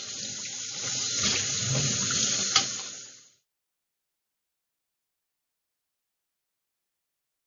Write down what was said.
(no speech)